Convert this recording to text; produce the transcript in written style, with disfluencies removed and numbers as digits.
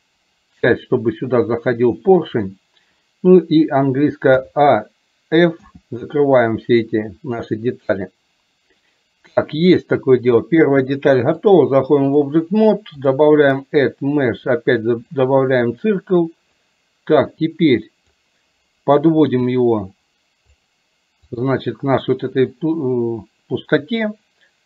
часть, чтобы сюда заходил поршень. Ну и английское AF. Закрываем все эти наши детали. Так, есть такое дело. Первая деталь готова. Заходим в Object Mode. Добавляем Add Mesh. Опять добавляем Circle. Так, теперь подводим его, значит, к нашей вот этой пустоте.